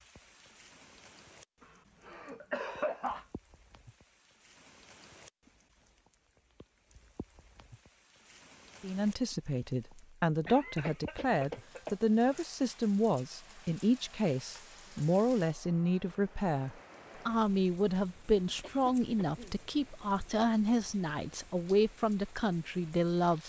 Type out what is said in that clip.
Been anticipated, and the doctor had declared that the nervous system was, in each case, more or less in need of repair. Army would have been strong enough to keep Arthur and his knights away from the country they loved